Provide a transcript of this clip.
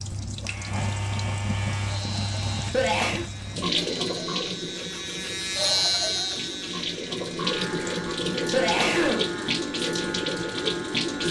(no speech)